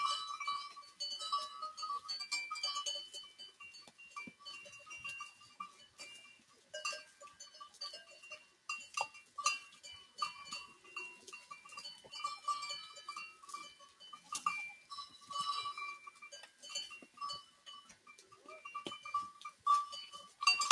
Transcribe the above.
(no speech)